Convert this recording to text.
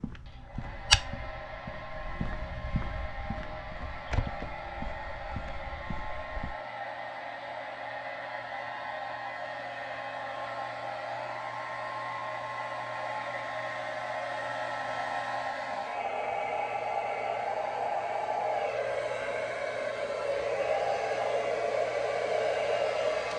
(no speech)